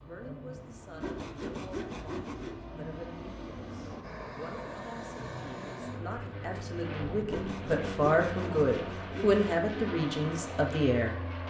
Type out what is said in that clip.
Merlin was the son of a poor farmer, but of an incubus, one of the class of beings not absolutely wicked, but far from good, who inhabit the regions of the air.